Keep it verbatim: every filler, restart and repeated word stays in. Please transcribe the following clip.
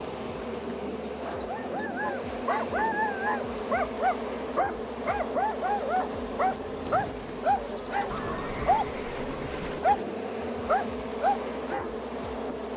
(no speech)